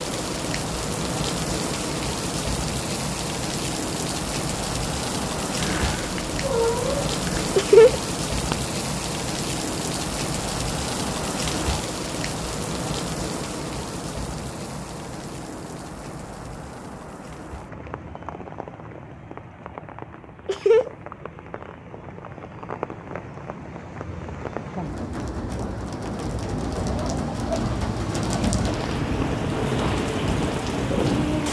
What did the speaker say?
(no speech)